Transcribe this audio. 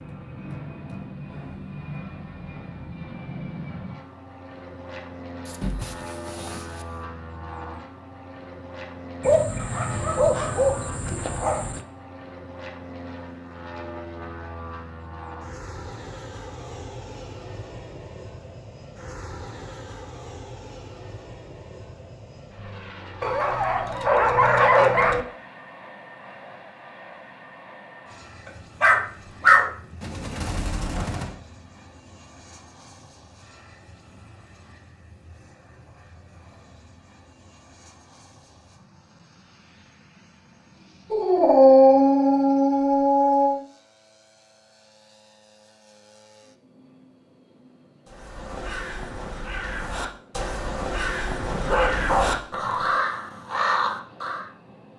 (no speech)